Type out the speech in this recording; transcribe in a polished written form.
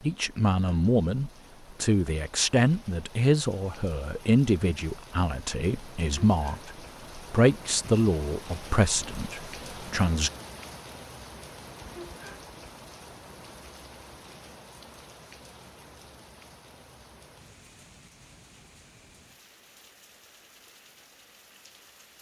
each man and woman, to the extent that his or her individuality is marked, breaks the law of precedent,